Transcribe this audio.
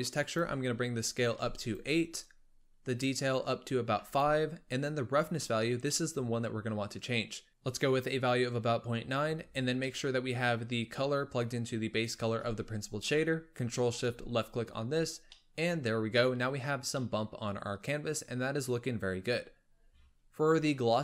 This texture, I'm going to bring the scale up to 8, the detail up to about 5, and then the roughness value, this is the one that we're going to want to change. Let's go with a value of about 0.9 and then make sure that we have the color plugged into the base color of the principled shader. Control Shift left click on this, and there we go. Now we have some bump on our canvas, and that is looking very good. For the gloss